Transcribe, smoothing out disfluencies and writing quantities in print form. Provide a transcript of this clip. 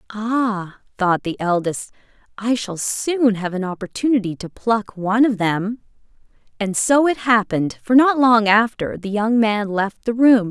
"Ah," thought the eldest, "I shall soon have an opportunity to pluck one of them." And so it happened, for not long after, the young man left the room